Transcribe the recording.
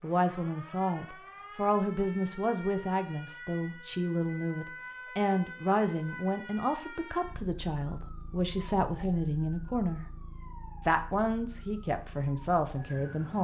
The wise woman saw it, for all her business was with Agnes, though she little knew it, and, rising, went and offered the cup to the child, where she sat with her knitting in a corner. Fat ones he kept for himself and carried them home.